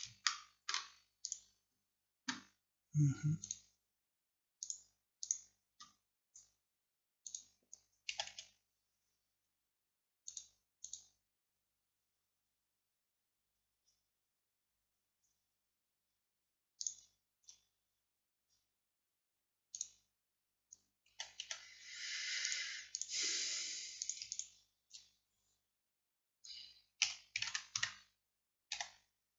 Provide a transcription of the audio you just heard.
(no speech)